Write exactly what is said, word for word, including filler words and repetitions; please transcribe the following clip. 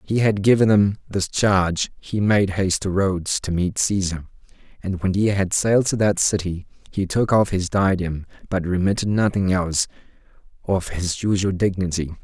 he had given them this charge, he made haste to Rhodes to meet Caesar. And when he had sailed to that city, he took off his diadem, but remitted nothing else of his usual dignity.